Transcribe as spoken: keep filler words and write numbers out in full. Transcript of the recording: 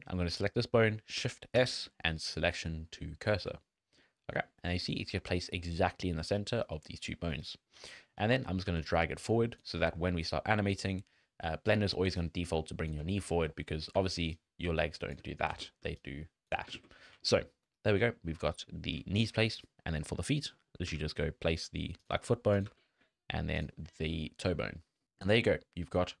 I'm going to select this bone, Shift S, and selection to cursor. Okay, and you see it's placed exactly in the center of these two bones. And then I'm just going to drag it forward so that when we start animating, uh, Blender is always going to default to bring your knee forward, because obviously your legs don't do that, they do that. So there we go, we've got the knees placed, and then for the feet, you just go place the like foot bone and then the toe bone. And there you go, you've got